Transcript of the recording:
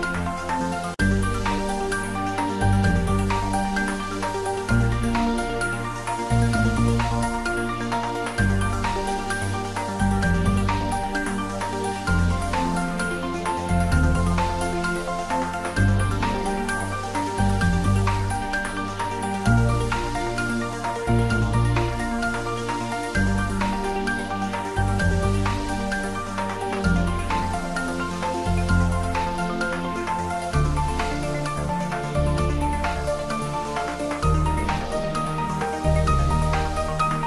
(no speech)